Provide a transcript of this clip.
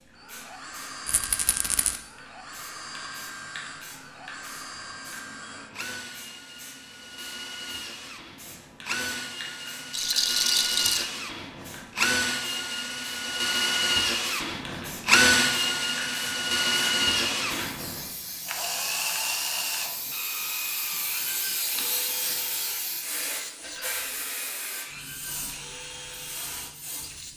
(no speech)